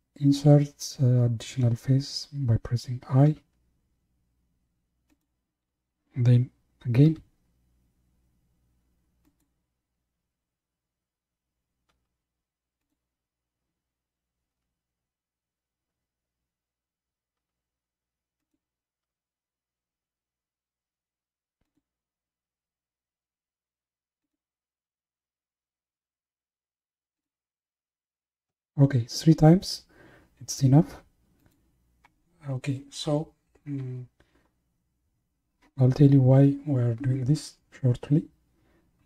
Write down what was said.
Insert additional face by pressing I, then again, okay, 3 times, it's enough. Okay, so I'll tell you why we are doing this shortly.